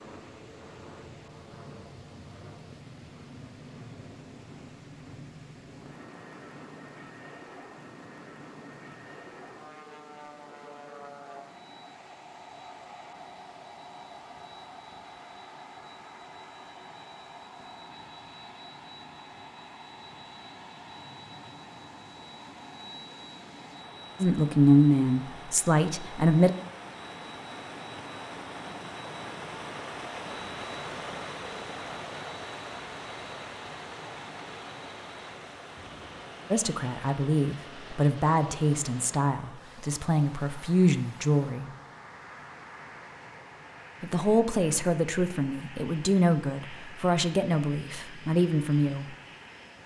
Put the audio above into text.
Looking young man, slight and of mid. Aristocrat, I believe, but of bad taste and style, displaying a profusion of jewelry. If the whole place heard the truth from me, it would do no good, for I should get no belief, not even from you.